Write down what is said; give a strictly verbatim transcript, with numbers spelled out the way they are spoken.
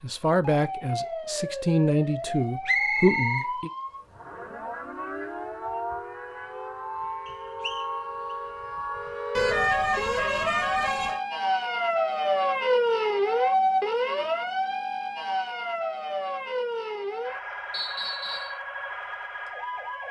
As far back as sixteen ninety-two, Hooten